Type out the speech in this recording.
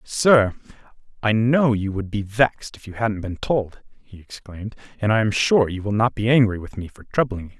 "Sir, I know you would be vexed if you hadn't been told," he exclaimed, "and I am sure you will not be angry with me for troubling you.